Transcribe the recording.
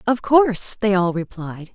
"Of course," they all replied.